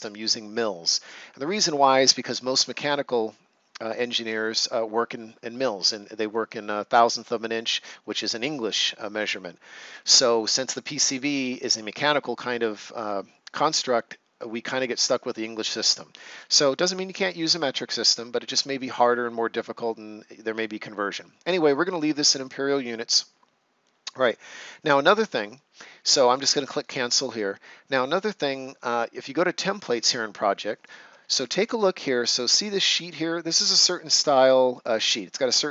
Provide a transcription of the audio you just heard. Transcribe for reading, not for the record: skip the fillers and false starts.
them using mills. And the reason why is because most mechanical engineers work in mills, and they work in 1,000th of an inch, which is an English measurement. So since the PCV is a mechanical kind of construct, we kind of get stuck with the English system. So it doesn't mean you can't use a metric system, but it just may be harder and more difficult, and there may be conversion. Anyway, we're going to leave this in imperial units. Right. Now another thing, so I'm just going to click cancel here. Now another thing, if you go to templates here in project, so take a look here. So see this sheet here? This is a certain style sheet. It's got a certain